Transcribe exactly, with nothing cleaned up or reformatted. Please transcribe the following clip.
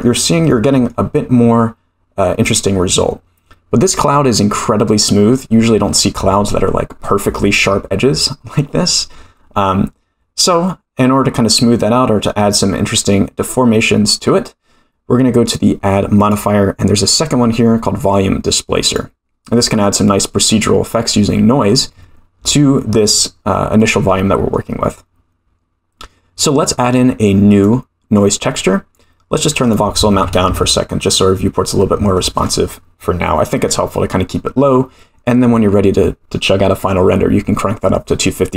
you're seeing you're getting a bit more uh, interesting result. But this cloud is incredibly smooth. Usually don't see clouds that are like perfectly sharp edges like this. Um, so in order to kind of smooth that out or to add some interesting deformations to it, we're going to go to the add modifier, and there's a second one here called volume displacer. And this can add some nice procedural effects using noise to this uh, initial volume that we're working with. So let's add in a new noise texture. Let's just turn the voxel amount down for a second, just so our viewport's a little bit more responsive for now. I think it's helpful to kind of keep it low, and then when you're ready to, to chug out a final render, you can crank that up to two fifty